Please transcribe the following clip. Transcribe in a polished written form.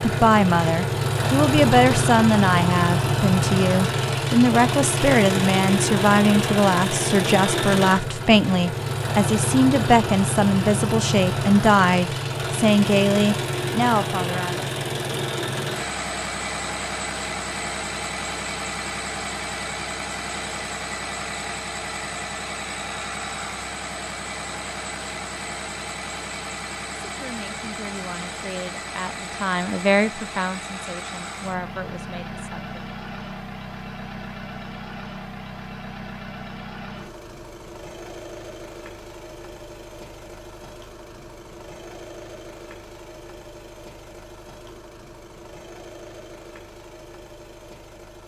Goodbye, Mother. You will be a better son than I have been to you." In the reckless spirit of the man surviving to the last, Sir Jasper laughed faintly as he seemed to beckon some invisible shape and died, saying gaily, "Now, Father Abbot." Created at the time a very profound sensation wherever it was made the subject.